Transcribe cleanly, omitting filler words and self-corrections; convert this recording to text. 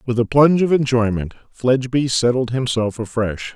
With a plunge of enjoyment, Fledgeby settled himself afresh.